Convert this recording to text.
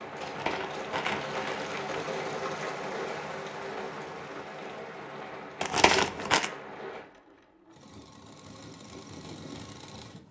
(no speech)